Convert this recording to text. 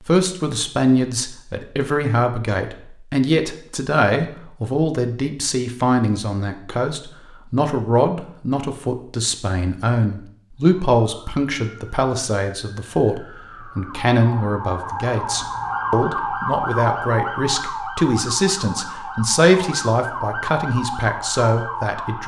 First were the Spaniards at every harbour gate, and yet today, of all their deep-sea findings on that coast, not a rod, not a foot does Spain own. Loopholes punctured the palisades of the fort, and cannon were above the gates. Called, not without great risk, to his assistance, and saved his life by cutting his pack so that it